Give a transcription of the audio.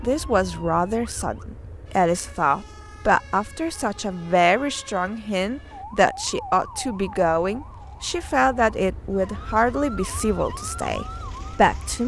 This was rather sudden, Alice thought, but after such a very strong hint that she ought to be going, she felt that it would hardly be civil to stay. Back to